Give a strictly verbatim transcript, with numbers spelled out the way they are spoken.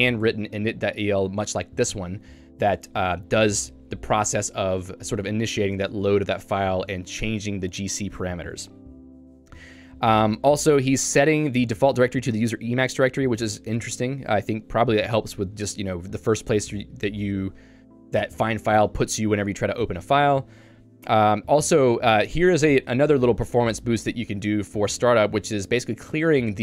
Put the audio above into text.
handwritten init dot E L, much like this one, that uh, does the process of sort of initiating that load of that file and changing the G C parameters. Um, also, he's setting the default directory to the user Emacs directory, which is interesting. I think probably that helps with just, you know, the first place that you, that find file puts you whenever you try to open a file. Um, also, uh, here is a another little performance boost that you can do for startup, which is basically clearing the